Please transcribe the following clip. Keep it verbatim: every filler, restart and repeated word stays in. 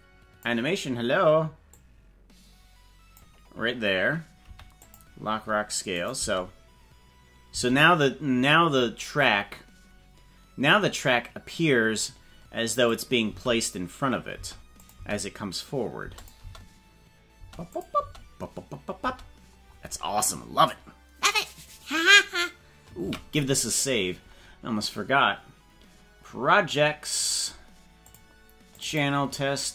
Animation, hello. Right there. Lock, rock, scale. So, so now the now the track, now the track appears as though it's being placed in front of it as it comes forward. That's awesome. Love it. Love it. Ooh, give this a save. I almost forgot. Projects. Channel test.